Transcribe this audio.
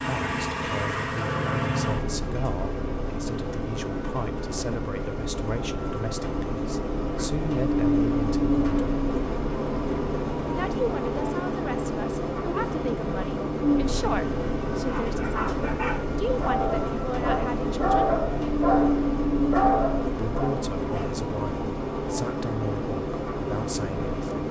past, burning some cigar instead of the usual pipe to celebrate the restoration of domestic peace, soon led Emily into the grotto. "Now do you wonder that some of the rest of us, who have to think of money, in short," she finished decisively, "do you wonder that people are not having children?" The reporter, on his arrival, sat down on a rock without saying anything.